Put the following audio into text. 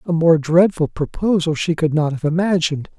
A more dreadful proposal she could not have imagined.